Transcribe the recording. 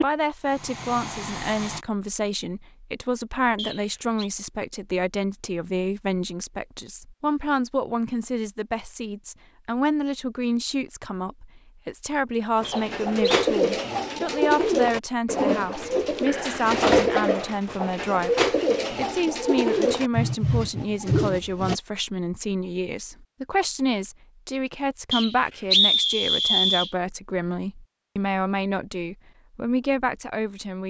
By their furtive glances and earnest conversation, it was apparent that they strongly suspected the identity of the avenging spectres. One plants what one considers the best seeds, and when the little green shoots come up, it's terribly hard to make them live at all. Shortly after their return to the house, Mr. Southard and Anne returned from their drive. It seems to me that the two most important years in college are one's freshman and senior years. The question is, do we care to come back here next year? Returned Alberta grimly. We may or may not do. When we go back to Overton, we